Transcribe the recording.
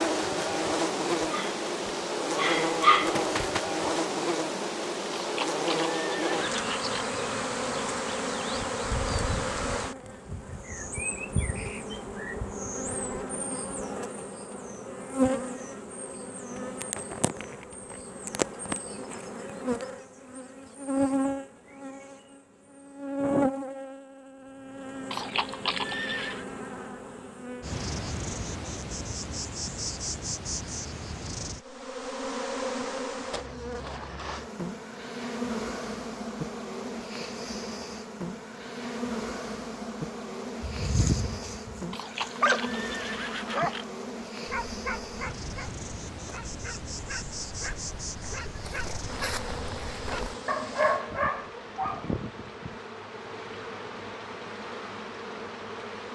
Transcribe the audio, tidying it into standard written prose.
(no speech)